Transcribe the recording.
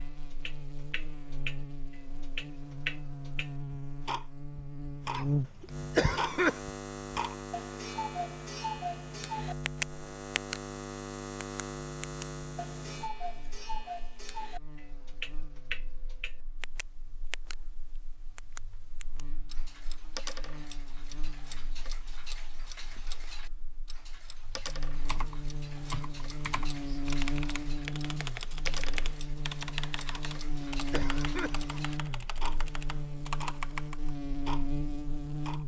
(no speech)